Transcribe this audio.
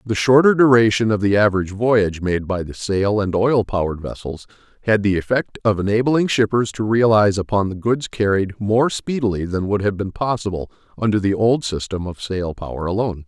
The shorter duration of the average voyage made by the sail and oil-powered vessels had the effect of enabling shippers to realize upon the goods carried more speedily than would have been possible under the old system of sail power alone.